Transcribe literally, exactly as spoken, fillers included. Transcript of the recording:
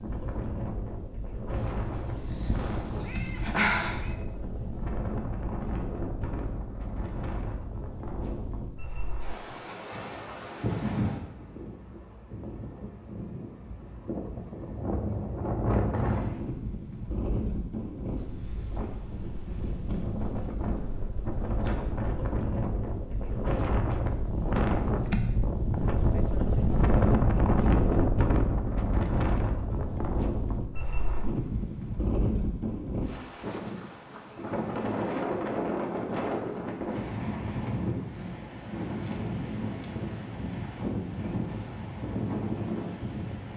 (no speech)